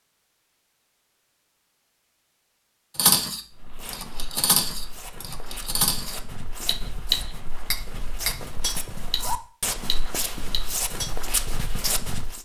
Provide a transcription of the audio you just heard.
(no speech)